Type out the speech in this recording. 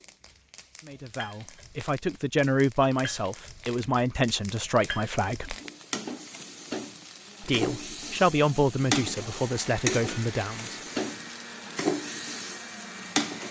made a vow. If I took the Genereux by myself, it was my intention to strike my flag. Deal. Shall be on board the Medusa before this letter go from the Downs.